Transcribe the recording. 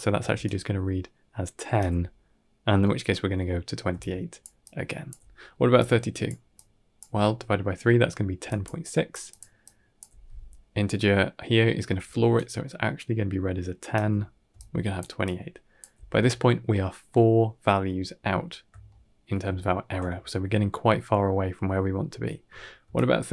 So that's actually just going to read as 10, and in which case we're going to go to 28 again. What about 32? Well, divided by 3, that's going to be 10.6. Integer here is going to floor it, so it's actually going to be read as a 10. We're going to have 28. By this point, we are 4 values out in terms of our error, so we're getting quite far away from where we want to be. What about